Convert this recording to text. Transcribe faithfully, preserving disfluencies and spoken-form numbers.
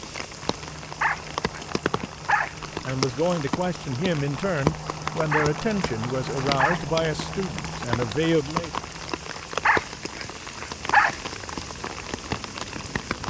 and was going to question him in turn when their attention was aroused by a student and a veiled lady.